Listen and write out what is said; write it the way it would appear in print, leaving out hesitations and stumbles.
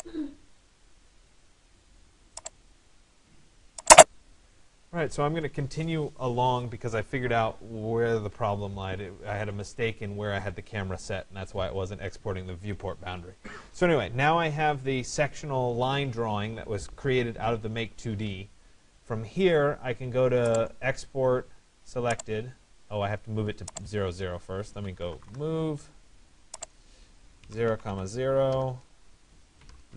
Right, so I'm going to continue along because I figured out where the problem lied. I had a mistake in where I had the camera set, and that's why it wasn't exporting the viewport boundary. So anyway, now I have the sectional line drawing that was created out of the Make 2D. From here, I can go to Export Selected. Oh, I have to move it to 0, 0 first. Let me go Move 0, 0.